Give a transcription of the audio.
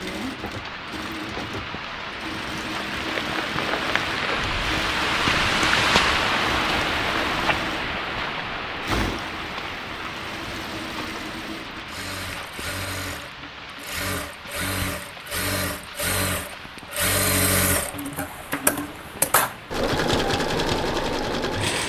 (no speech)